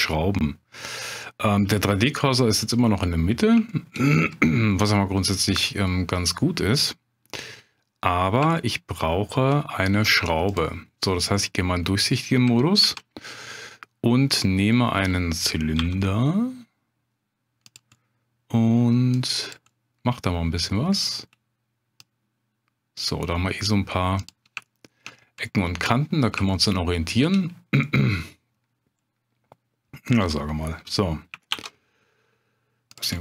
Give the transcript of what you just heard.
schrauben. Der 3D-Cursor ist jetzt immer noch in der Mitte, was aber grundsätzlich ganz gut ist. Aber ich brauche eine Schraube. So, das heißt, ich gehe mal in durchsichtigen Modus und nehme einen Zylinder und mache da mal ein bisschen was. So, da haben wir so ein paar Ecken und Kanten, da können wir uns dann orientieren. Na, sage mal. So.